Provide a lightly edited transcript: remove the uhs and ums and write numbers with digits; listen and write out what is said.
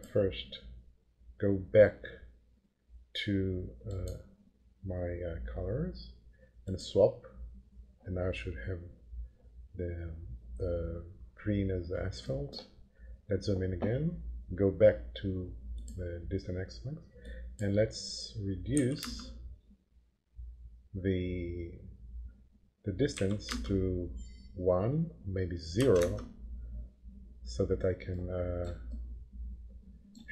first go back to my colors and swap, and now I should have the green as the asphalt. Let's zoom in again, go back to the distant Xmax, and let's reduce the distance to 1, maybe 0, so that I can